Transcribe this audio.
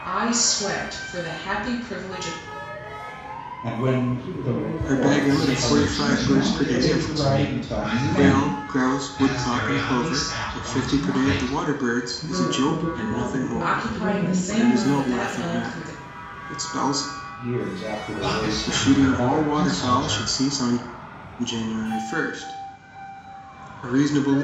I sweat for the happy privilege of... And when her diagram is 45 birds per day of quail, grouse, woodcock, and plover, with 50 per day of the water birds, is a joke and nothing more. Occupying the same there is no laughing back. It spells years after the shooting of all waterfowl should cease on January 1st. A reasonable